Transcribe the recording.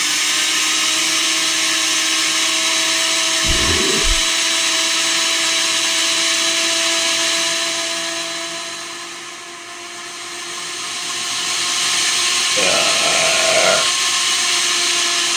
(no speech)